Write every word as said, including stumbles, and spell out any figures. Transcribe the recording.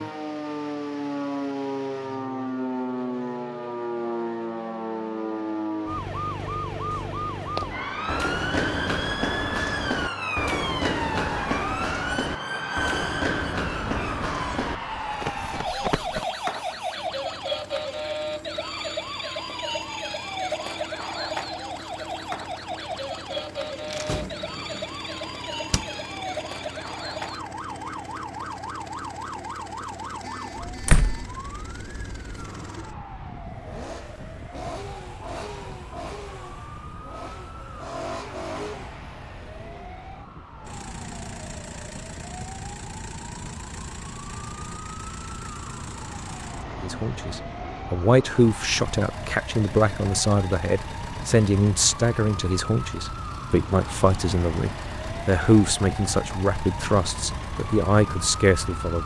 Haunches. A white hoof shot out, catching the black on the side of the head, sending him staggering to his haunches, beat like fighters in the ring, their hoofs making such rapid thrusts that the eye could scarcely follow.